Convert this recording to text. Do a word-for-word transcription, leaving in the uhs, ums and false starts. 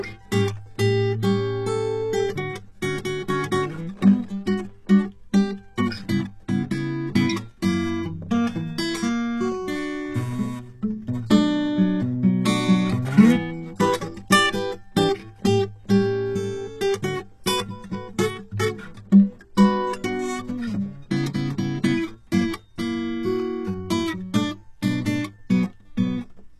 (no speech)